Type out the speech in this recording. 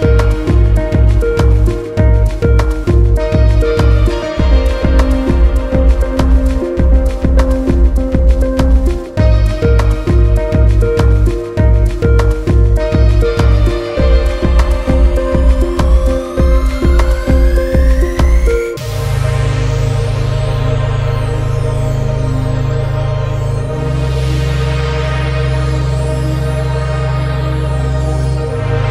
(no speech)